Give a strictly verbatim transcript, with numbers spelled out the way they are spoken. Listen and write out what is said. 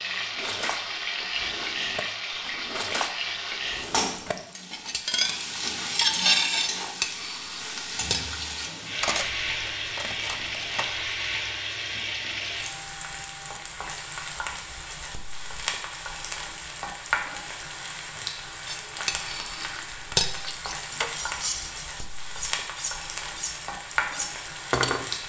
(no speech)